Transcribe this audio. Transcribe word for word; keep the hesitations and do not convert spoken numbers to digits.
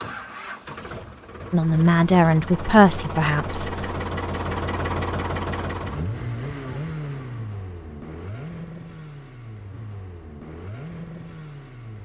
On the mad errand with Percy, perhaps.